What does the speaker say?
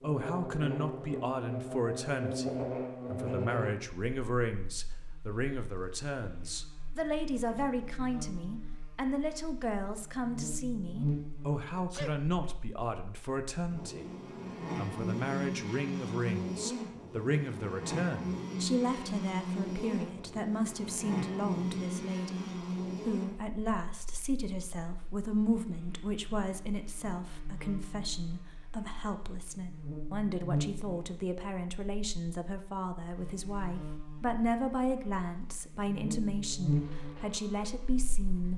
Oh, how can a knot be ardent for eternity, and for the marriage ring of rings, the ring of the returns? The ladies are very kind to me, and the little girls come to see me. Oh, how could a knot be ardent for eternity, and for the marriage ring of rings, the ring of the return? She left her there for a period that must have seemed long to this lady, who at last seated herself with a movement which was in itself a confession of helplessness. Wondered what she thought of the apparent relations of her father with his wife, but never by a glance, by an intimation, had she let it be seen